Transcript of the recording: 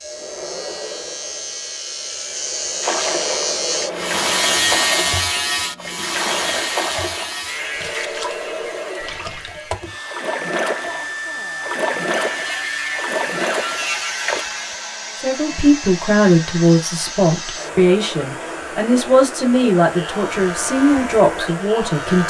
Several people crowded towards the spot of creation, and this was to me like the torture of single drops of water continuing